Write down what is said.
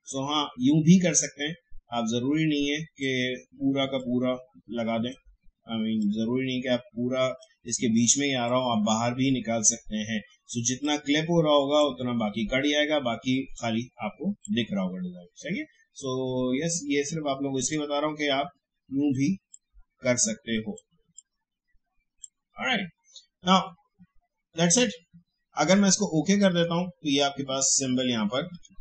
सो हाँ, यूं भी कर सकते हैं आप, जरूरी नहीं है कि पूरा का पूरा लगा दें। जरूरी नहीं कि आप पूरा इसके बीच में ही आ रहा हो, आप बाहर भी निकाल सकते हैं। सो जितना क्लिप हो रहा होगा उतना बाकी कट जाएगा, बाकी खाली आपको दिख रहा होगा डिजाइन। सही है। सो यस, ये सिर्फ आप लोगों को इसलिए बता रहा हूँ कि आप यूं भी कर सकते हो। Alright, now that's it. अगर मैं इसको ओके कर देता हूँ तो ये आपके पास सिंबल यहाँ पर